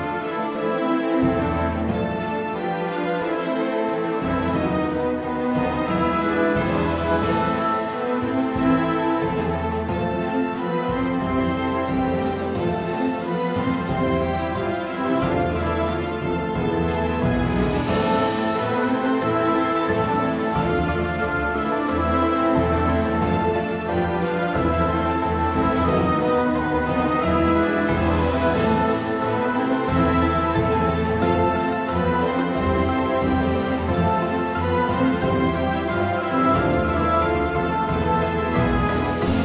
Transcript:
(no speech)